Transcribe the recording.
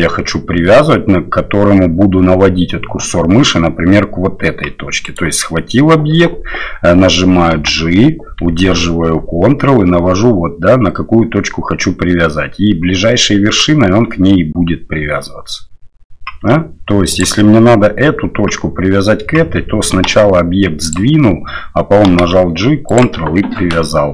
я хочу привязывать, к которому буду наводить вот курсор мыши, например, к вот этой точке. То есть схватил объект, нажимаю G, удерживаю Ctrl и навожу вот, да, на какую точку хочу привязать. И ближайшей вершиной он к ней будет привязываться. Да? То есть, если мне надо эту точку привязать к этой, то сначала объект сдвинул, а потом нажал G, Ctrl и привязал.